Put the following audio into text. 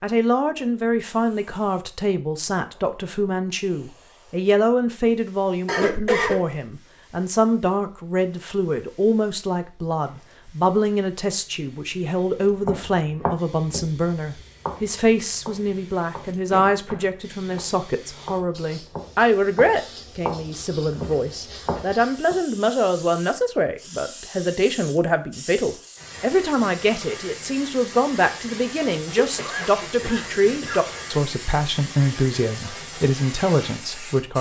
At a large and very finely carved table sat Dr. Fu Manchu, a yellow and faded volume open before him, and some dark red fluid, almost like blood, bubbling in a test tube which he held over the flame of a Bunsen burner. His face was nearly black, and his eyes projected from their sockets horribly. "I regret," came the sibilant voice, "that unpleasant measures were necessary, but hesitation would have been fatal." Every time I get it, it seems to have gone back to the beginning. Just Dr. Petrie, Source of passion and enthusiasm. It is intelligence which causes